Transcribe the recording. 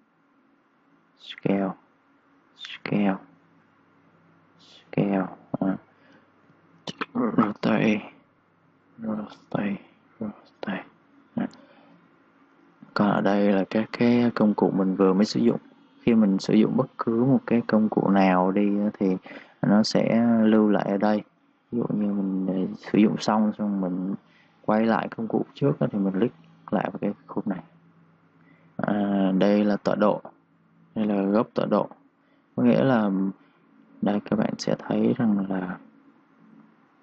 쉴게요. Rostai. Còn ở đây là các cái công cụ mình vừa mới sử dụng. Khi mình sử dụng bất cứ một cái công cụ nào đi thì nó sẽ lưu lại ở đây. Ví dụ như mình sử dụng xong mình quay lại công cụ trước thì mình click lại vào cái khung này. Đây là tọa độ, đây là góc tọa độ, có nghĩa là đây các bạn sẽ thấy rằng là